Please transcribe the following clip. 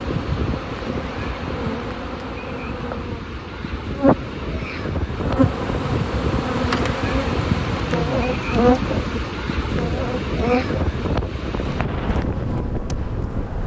(no speech)